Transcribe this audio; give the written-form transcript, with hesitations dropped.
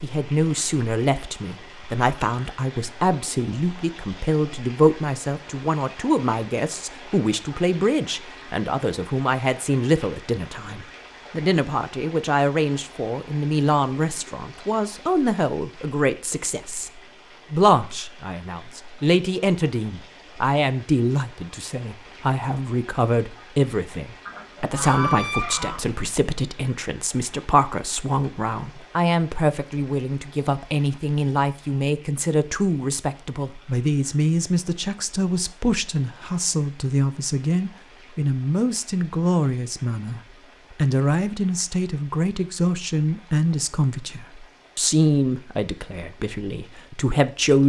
He had no sooner left me than I found I was absolutely compelled to devote myself to 1 or 2 of my guests who wished to play bridge, and others of whom I had seen little at dinner time. The dinner party, which I arranged for in the Milan restaurant, was, on the whole, a great success. "Blanche," I announced, "Lady Enterdean, I am delighted to say I have recovered everything." At the sound of my footsteps and precipitate entrance, Mr. Parker swung round. "I am perfectly willing to give up anything in life you may consider too respectable." By these means, Mr. Chexter was pushed and hustled to the office again in a most inglorious manner, and arrived in a state of great exhaustion and discomfiture. "Seem," I declared bitterly, "to have chosen